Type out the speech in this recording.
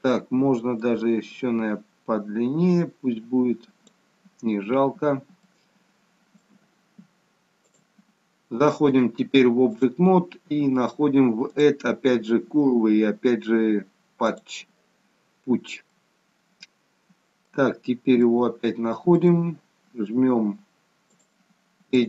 Так, можно даже еще, наверное, подлиннее, пусть будет, не жалко. Заходим теперь в Object Mode и находим в Add, опять же, курвы и опять же путь. Так, теперь его опять находим, жмем